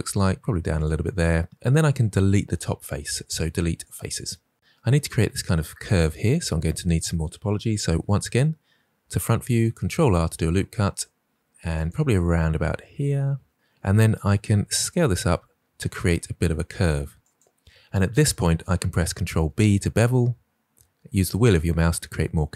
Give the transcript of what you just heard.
looks like, probably down a little bit there. And then I can delete the top face, so delete faces. I need to create this kind of curve here, so I'm going to need some more topology. So once again, to front view, Control R to do a loop cut, and probably around about here. And then I can scale this up to create a bit of a curve. And at this point, I can press Control B to bevel, use the wheel of your mouse to create more